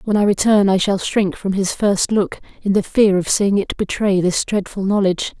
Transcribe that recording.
When I return I shall shrink from his first look, in the fear of seeing it betray this dreadful knowledge.